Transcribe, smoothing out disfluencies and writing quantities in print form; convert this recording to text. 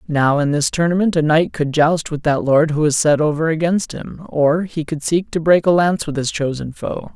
Now in this tournament a knight could joust with that lord who is set over against him, or he could seek to break a lance with his chosen foe.